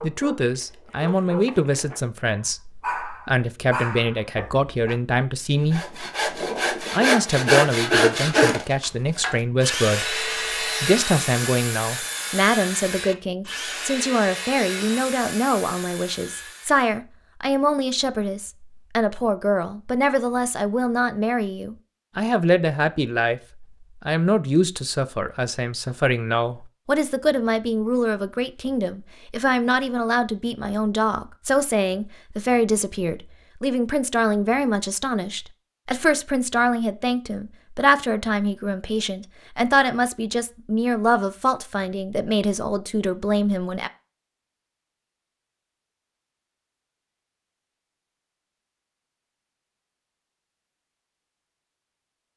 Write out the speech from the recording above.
The truth is, I am on my way to visit some friends, and if Captain Benedek had got here in time to see me, I must have gone away to the junction to catch the next train westward, just as I am going now. Madam, said the good king, since you are a fairy, you no doubt know all my wishes. Sire, I am only a shepherdess, and a poor girl, but nevertheless I will not marry you. I have led a happy life. I am not used to suffer as I am suffering now. What is the good of my being ruler of a great kingdom, if I am not even allowed to beat my own dog? So saying, the fairy disappeared, leaving Prince Darling very much astonished. At first Prince Darling had thanked him, but after a time he grew impatient, and thought it must be just mere love of fault-finding that made his old tutor blame him whenever.